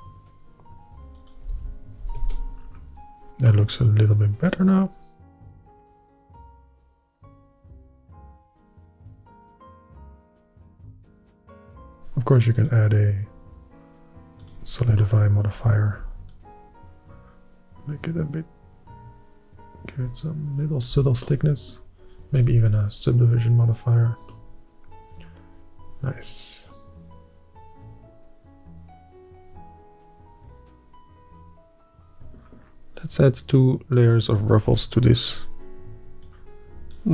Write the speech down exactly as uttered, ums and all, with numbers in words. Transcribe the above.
That looks a little bit better now. Of course, you can add a solidify modifier. Make it a bit, give it some little subtle thickness, maybe even a subdivision modifier. Nice. Let's add two layers of ruffles to this.